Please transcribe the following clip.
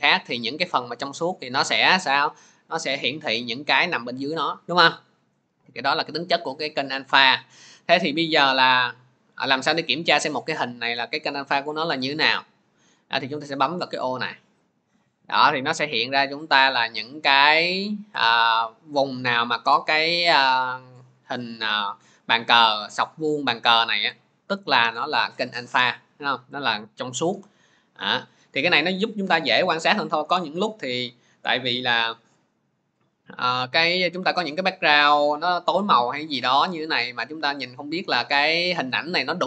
khác thì những cái phần mà trong suốt thì nó sẽ sao? Nó sẽ hiển thị những cái nằm bên dưới nó, đúng không? Thì cái đó là cái tính chất của cái kênh alpha. Thế thì bây giờ là làm sao để kiểm tra xem một cái hình này là cái kênh alpha của nó là như thế nào? Thì chúng ta sẽ bấm vào cái ô này. Đó, thì nó sẽ hiện ra chúng ta là những cái vùng nào mà có cái hình bàn cờ sọc vuông bàn cờ này á, tức là nó là kênh alpha, đúng không? Nó là trong suốt. Thì cái này nó giúp chúng ta dễ quan sát hơn thôi. Có những lúc thì tại vì là chúng ta có những cái background nó tối màu hay gì đó như thế này mà chúng ta nhìn không biết là cái hình ảnh này nó đủ